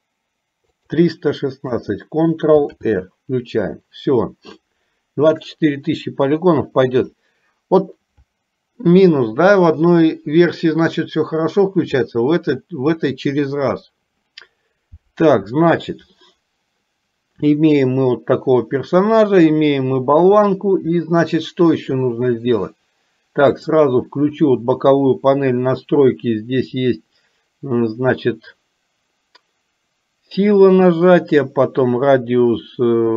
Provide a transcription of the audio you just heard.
316. Ctrl-R. Включаем. Все. 24 тысячи полигонов пойдет. Вот минус, да, в одной версии, значит, все хорошо включается, в этой через раз. Так, значит, имеем мы вот такого персонажа, имеем мы болванку. И, значит, что еще нужно сделать? Так, сразу включу вот боковую панель настройки. Здесь есть, значит, сила нажатия, потом радиус